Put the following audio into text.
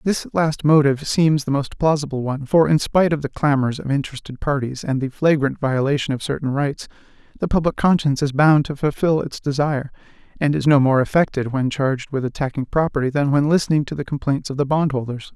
This last motive seems the most plausible one, for in spite of the clamors of interested parties and the flagrant violation of certain rights, the public conscience is bound to fulfill its desire, and is no more affected when charged with attacking property than when listening to the complaints of the bondholders.